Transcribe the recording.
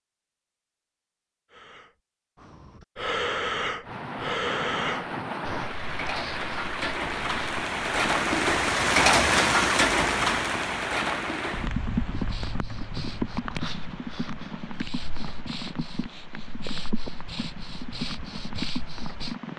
(no speech)